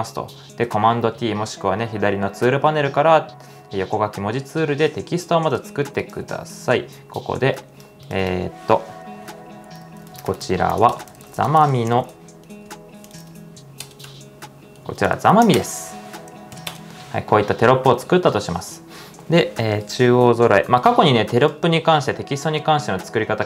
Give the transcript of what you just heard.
ますと。で、コマンド T もしくはね、左のツールパネルから横書き文字ツールでテキストをまず作ってください。ここで、こちらは座間味の、こちら座間味です。はい、こういったテロップを作ったとします。で、中央揃え。過去にね、テロップに関して、テキストに関しての作り方